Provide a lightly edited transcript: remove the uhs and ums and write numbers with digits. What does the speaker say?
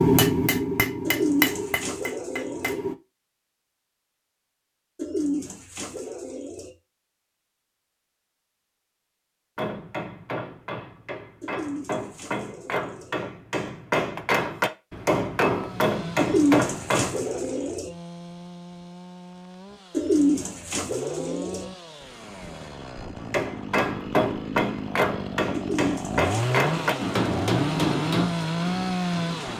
(no speech)